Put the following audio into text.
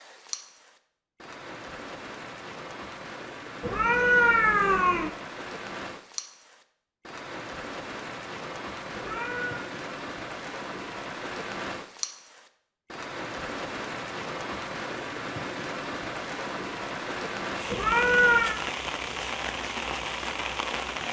(no speech)